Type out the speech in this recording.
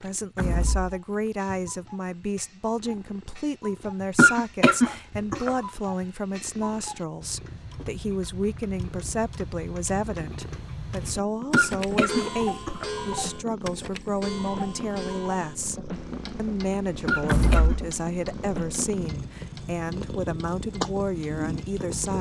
Presently I saw the great eyes of my beast bulging completely from their sockets and blood flowing from its nostrils. That he was weakening perceptibly was evident, but so also was the ape, whose struggles were growing momentarily less. Unmanageable a boat as I had ever seen, and with a mounted warrior on either side